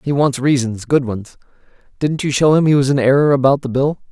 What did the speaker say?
He wants reasons, good ones. Didn't you show him he was in error about the bill?